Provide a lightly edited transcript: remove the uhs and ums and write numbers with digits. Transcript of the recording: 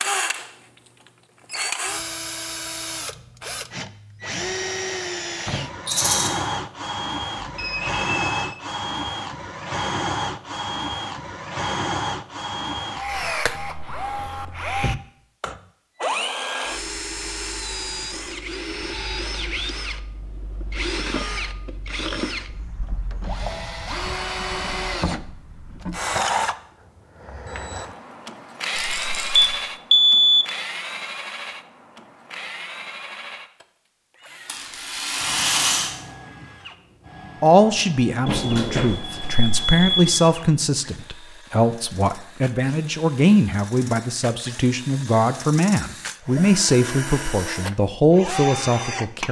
All should be absolute truth, transparently self-consistent. Else what advantage or gain have we by the substitution of God for man? We may safely proportion the whole philosophical